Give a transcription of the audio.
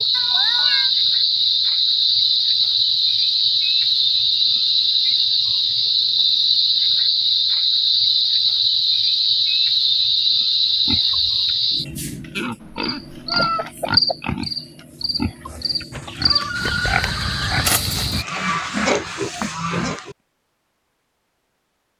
(no speech)